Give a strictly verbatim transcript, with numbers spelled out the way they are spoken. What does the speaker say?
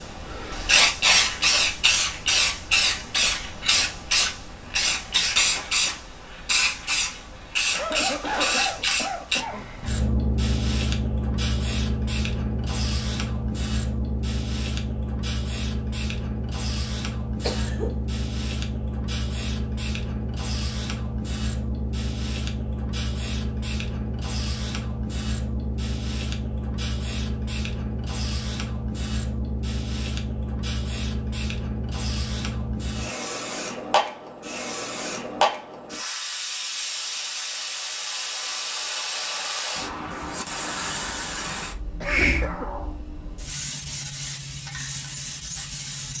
(no speech)